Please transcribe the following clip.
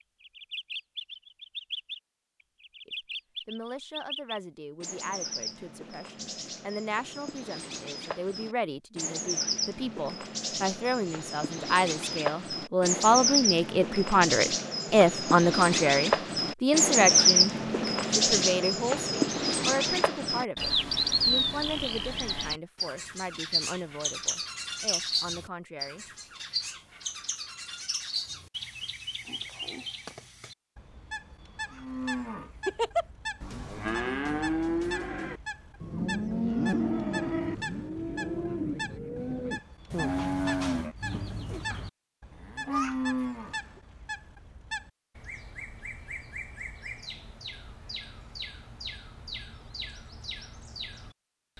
The militia of the residue would be adequate to its suppression, and the national presumption is that they would be ready to do their duty. The people, by throwing themselves into either scale, will infallibly make it preponderate. If, on the contrary, the insurrection should pervade a whole state, or a principal part of it, the employment of a different kind of force might become unavoidable. If, on the contrary,